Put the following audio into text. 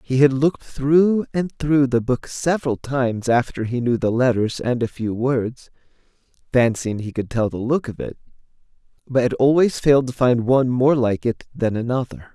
He had looked through and through the book several times after he knew the letters and a few words, fancying he could tell the look of it, but had always failed to find one more like it than another.